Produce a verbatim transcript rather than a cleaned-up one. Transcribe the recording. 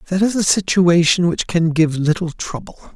That is a situation which can give little trouble.